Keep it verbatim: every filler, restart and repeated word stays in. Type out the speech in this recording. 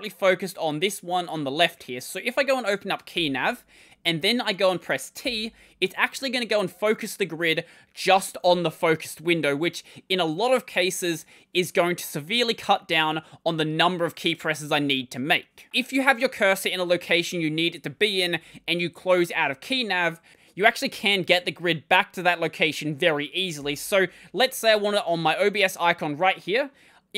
focused on this one on the left here. So if I go and open up KeyNav, and then I go and press T, it's actually going to go and focus the grid just on the focused window, which in a lot of cases is going to severely cut down on the number of key presses I need to make. If you have your cursor in a location you need it to be in, and you close out of KeyNav, you actually can get the grid back to that location very easily. So let's say I want it on my O B S icon right here.